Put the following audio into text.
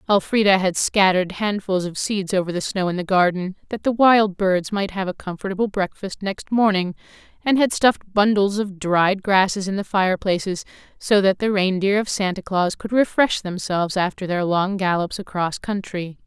Elfrida had scattered handfuls of seeds over the snow in the garden, that the wild birds might have a comfortable breakfast next morning, and had stuffed bundles of dried grasses in the fireplaces so that the reindeer of Santa Claus could refresh themselves after their long gallops across country.